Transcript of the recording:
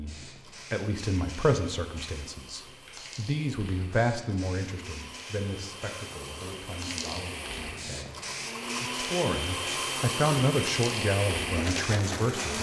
at least in my present circumstances. These would be vastly more interesting than this spectacle of old-time zoology. Exploring, I found another short gallery running transversely